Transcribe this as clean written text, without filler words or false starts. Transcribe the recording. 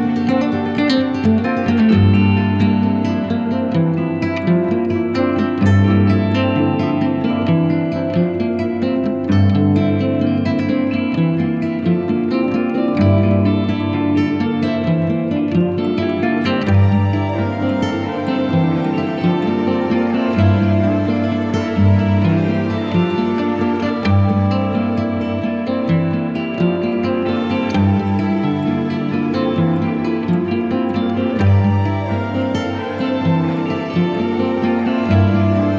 (no speech)